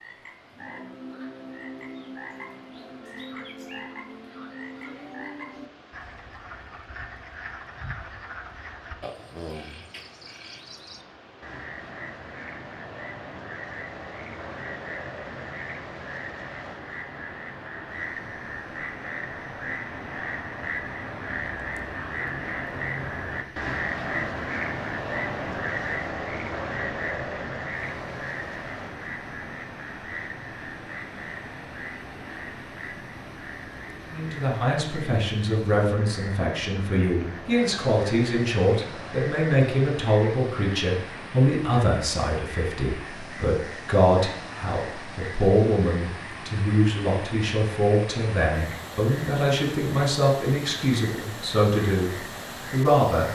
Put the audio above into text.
To the highest professions of reverence and affection for you. He has qualities, in short, that may make him a tolerable creature on the other side of 50. But God help the poor woman to whose lot he shall fall till then, only that I should think myself inexcusable so to do. The rather,